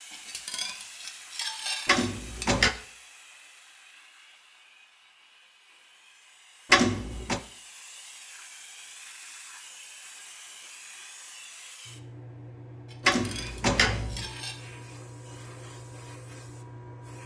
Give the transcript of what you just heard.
(no speech)